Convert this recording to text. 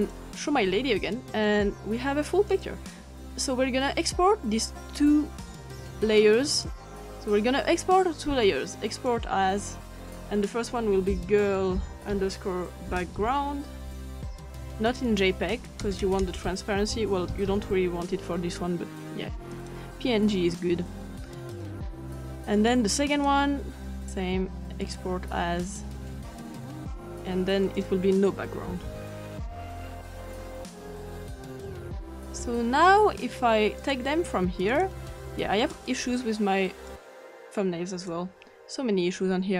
show my lady again, and we have a full picture. So we're gonna export these 2 layers. So we're gonna export 2 layers. Export as, and the first one will be girl_background. Not in JPEG, because you want the transparency. Well, you don't really want it for this one, but yeah. PNG is good. And then the second one, same, export as, and then it will be no background. So now if I take them from here, yeah, I have issues with my thumbnails as well. So many issues on here.